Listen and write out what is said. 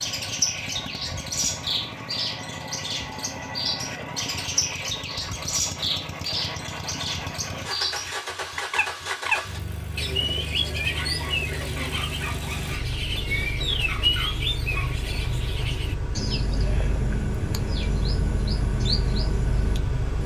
(no speech)